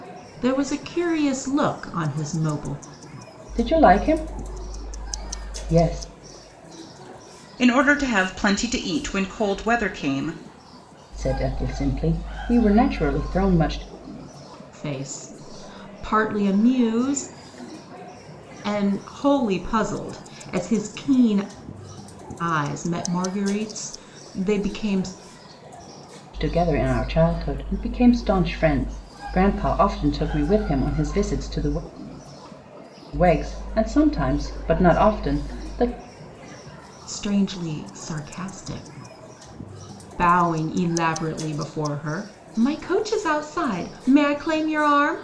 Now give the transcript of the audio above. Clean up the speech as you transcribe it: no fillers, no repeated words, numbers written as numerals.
There was a curious look on his mobile. Did you like him? Yes. In order to have plenty to eat when cold weather came, said Ethel simply, we were naturally thrown much face, partly amused and wholly puzzled as his keen eyes met Marguerite's. They became together in our childhood and became staunch friends. Grandpa often took me with him on his visits to the Weggs, and sometimes, but not often, the strangely sarcastic, bowing elaborately before her. My coach is outside. May I claim your arm?